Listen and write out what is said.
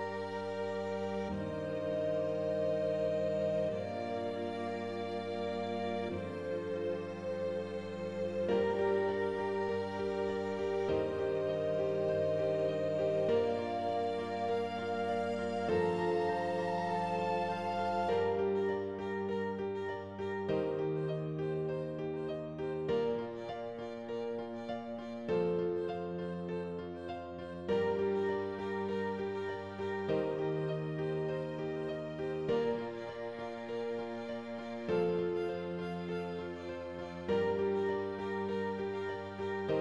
(no speech)